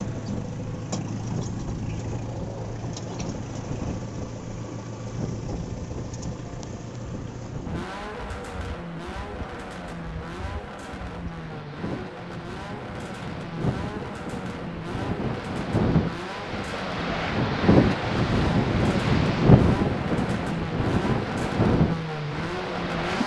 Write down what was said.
(no speech)